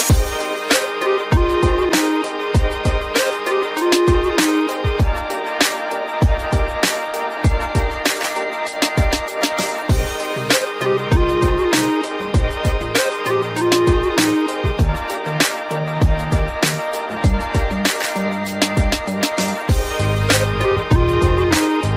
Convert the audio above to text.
(no speech)